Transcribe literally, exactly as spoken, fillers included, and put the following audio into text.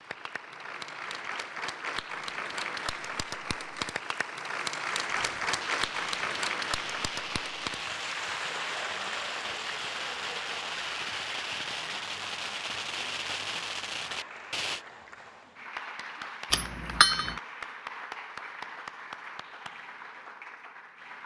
(no speech)